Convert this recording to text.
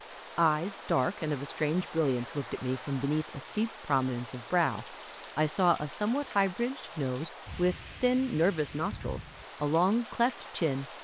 Eyes, dark and of a strange brilliance, looked at me from beneath a steep prominence of brow. I saw a somewhat high bridged nose, with thin, nervous nostrils, a long cleft chin